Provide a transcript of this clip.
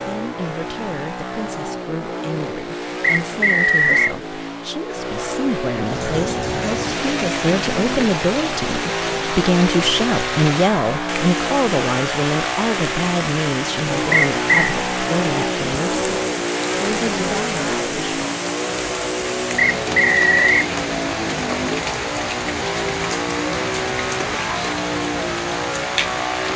Then in her terror the princess grew angry, and saying to herself, "She must be somewhere in the place, else who was there to open the door to me?" began to shout and yell and call the wise woman all the bad news she had learned to have her thrown out the nursery. They had devoured the shop.